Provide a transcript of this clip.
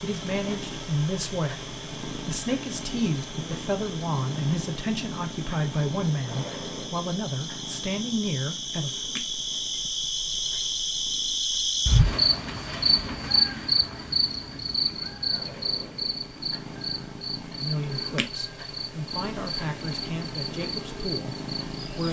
It is managed in this way. The snake is teased with the feather wand and his attention occupied by one man, while another, standing near at a million clicks, we find our packers camped at Jacob's Pool, where